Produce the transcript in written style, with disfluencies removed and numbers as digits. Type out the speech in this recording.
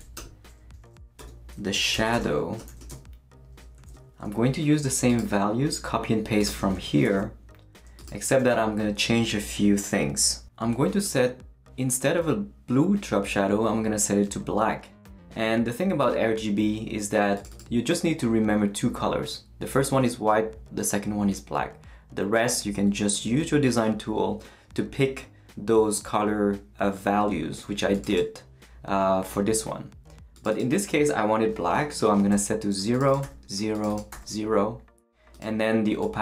the shadow, I'm going to use the same values, copy and paste from here, except that I'm going to change a few things. I'm going to set, instead of a blue drop shadow, I'm going to set it to black. And the thing about RGB is that you just need to remember two colors. The first one is white, the second one is black. The rest, you can just use your design tool to pick those color values, which I did for this one. But in this case, I wanted black, so I'm gonna set to 0, 0, 0. And then the opacity